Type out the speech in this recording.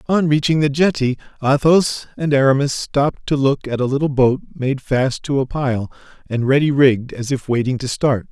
On reaching the jetty, Athos and Aramis stopped to look at a little boat made fast to a pile and ready rigged as if waiting to start.